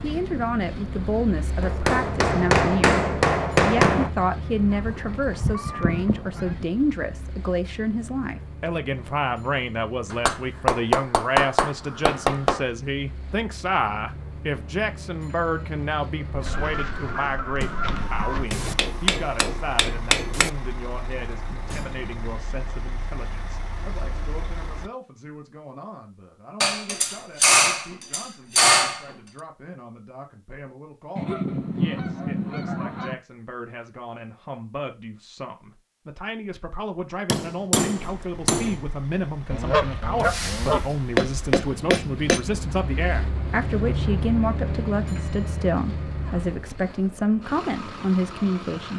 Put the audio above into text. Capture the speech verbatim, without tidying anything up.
He entered on it with the boldness of a practiced mountaineer, yet he thought he had never traversed so strange or so dangerous a glacier in his life. "Elegant fine rain that was last week for the young grass, Mister Judson," says he. "Thinks I, if Jackson Bird can now be persuaded to migrate, I win. You got excited and that wound in your head is contaminating your sense of intelligence." I'd like to go up there myself and see what's going on, but I don't want to get shot at like Pete Johnson did. I tried to drop in on the dock and pay him a little call. "Yes, it looks like Jackson Bird has gone and humbugged you some. The tiniest propeller would drive it at an almost incalculable speed with a minimum consumption of power, but the only resistance to its motion would be the resistance of the air." After which he again walked up to Gluck and stood still, as if expecting some comment on his communication.